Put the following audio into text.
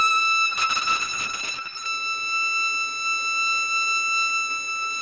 (no speech)